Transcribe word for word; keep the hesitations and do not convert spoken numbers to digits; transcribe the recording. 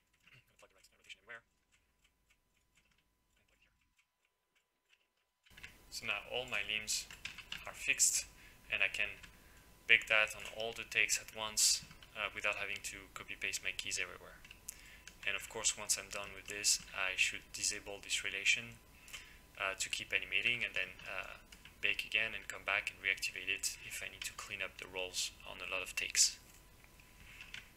I'm going to plug the right standard rotation everywhere. And plug here. So now all my limbs are fixed, and I can bake that on all the takes at once uh, without having to copy paste my keys everywhere. And of course, once I'm done with this, I should disable this relation uh, to keep animating, and then uh, bake again and come back and reactivate it if I need to clean up the rolls on a lot of takes.